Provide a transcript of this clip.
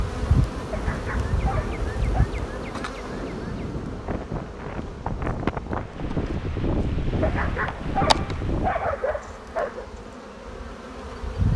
(no speech)